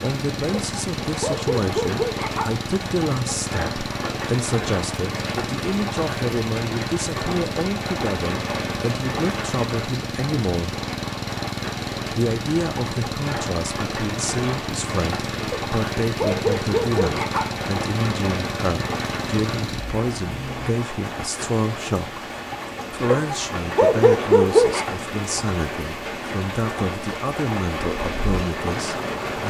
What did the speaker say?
On the basis of this situation, I took the last step and suggested that the image of the woman would disappear altogether and would not trouble him anymore. The idea of the contrast between seeing his friend partaking of the dinner and imagining her drinking the poison gave him a strong shock. Differentiate the diagnosis of insanity from that of the other mental abnormalities